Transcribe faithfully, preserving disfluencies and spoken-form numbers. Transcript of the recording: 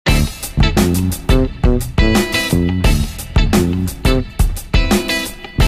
(no speech)